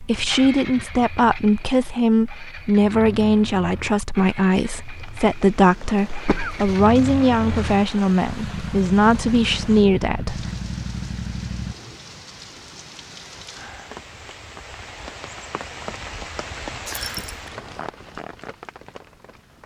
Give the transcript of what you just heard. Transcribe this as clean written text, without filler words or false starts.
If she didn't step up and kiss him, never again shall I trust my eyes, said the doctor. A rising young professional man is not to be sneered at.